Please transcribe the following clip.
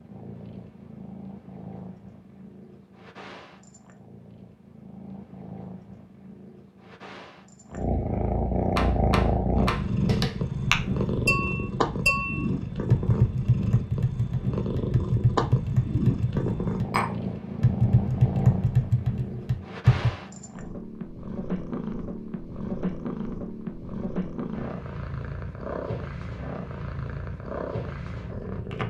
(no speech)